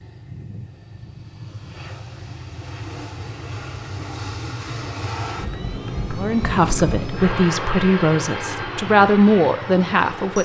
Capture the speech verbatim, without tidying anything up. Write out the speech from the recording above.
Lauren cuffs of it with these pretty roses to rather more than half of what